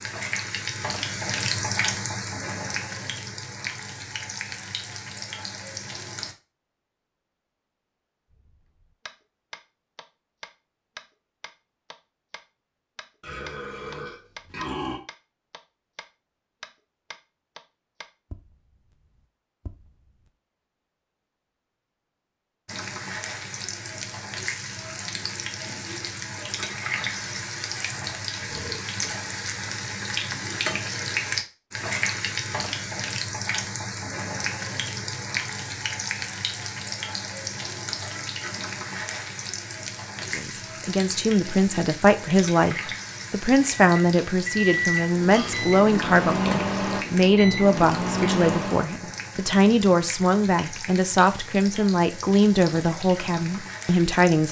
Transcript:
against whom the prince had to fight for his life. The prince found that it proceeded from an immense glowing carbuncle, made into a box which lay before him. The tiny door swung back, and a soft crimson light gleamed over the whole cabinet, and him tidings